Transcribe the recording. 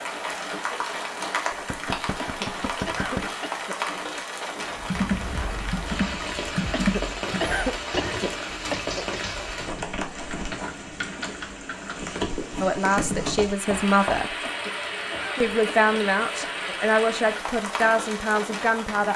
At last that she was his mother. People had found them out, and I wish I could put £1,000 of gunpowder